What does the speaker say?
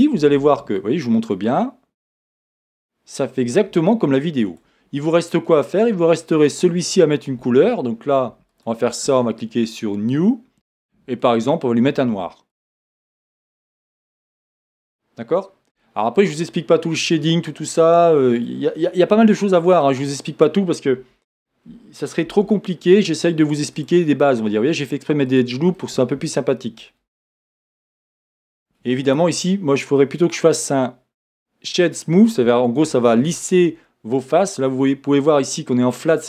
vous allez voir que, vous voyez, je vous montre bien, ça fait exactement comme la vidéo. Il vous reste quoi à faire? Il vous resterait celui-ci à mettre une couleur. Donc là, on va faire ça, on va cliquer sur New. Et par exemple, on va lui mettre un noir. D'accord? Alors après, je ne vous explique pas tout le shading, tout ça. Il y a pas mal de choses à voir. Hein. Je ne vous explique pas tout parce que ça serait trop compliqué. J'essaye de vous expliquer des bases. On va dire, vous voyez, j'ai fait exprès de mettre des edge loops pour que ce soit un peu plus sympathique. Et évidemment, ici, moi, je ferais plutôt que je fasse un shade smooth. En gros, ça va lisser vos faces. Là, vous pouvez voir ici qu'on est en flat.